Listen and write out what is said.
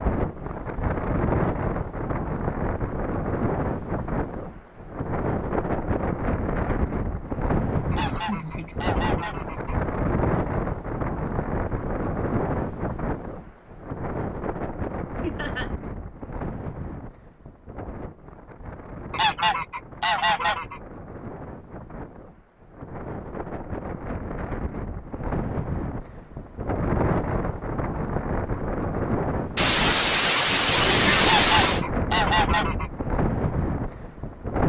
(no speech)